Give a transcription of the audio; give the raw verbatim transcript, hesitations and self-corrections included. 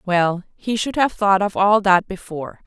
Well, he should have thought of all that before.